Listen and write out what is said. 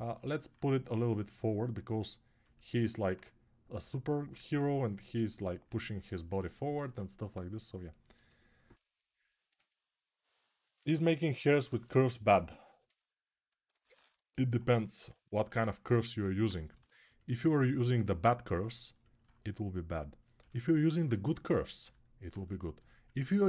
Let's put it a little bit forward because he's like a superhero and he's like pushing his body forward and stuff like this, so yeah. Is making hairs with curves bad? It depends what kind of curves you are using. If you are using the bad curves, it will be bad. If you're using the good curves, it will be good. If you are